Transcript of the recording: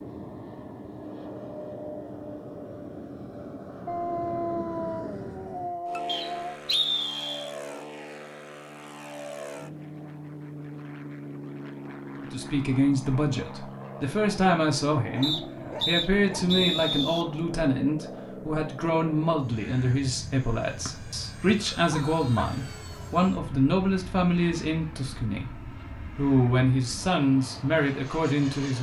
To speak against the budget. The first time I saw him, he appeared to me like an old lieutenant who had grown moldly under his epaulets. Rich as a gold mine, one of the noblest families in Tuscany, who, when his sons married according to his